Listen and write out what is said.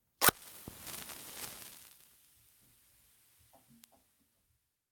(no speech)